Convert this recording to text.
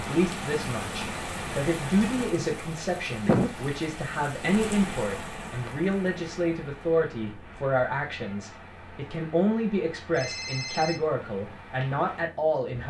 at least this much, that if duty is a conception which is to have any import and real legislative authority for our actions, it can only be expressed in categorical and not at all in